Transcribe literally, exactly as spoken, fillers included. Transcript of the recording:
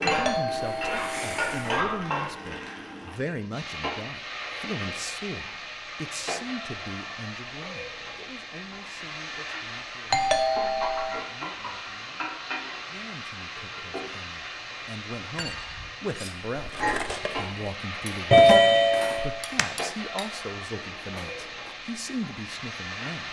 found himself trapped in a little mossbed, very much in the dark, feeling sore. It seemed to be underground. It was only seeing its way through. Valentine tiptoed home and went home with an umbrella and walking through the woods. Perhaps he also was looking for nuts. He seemed to be sniffing around.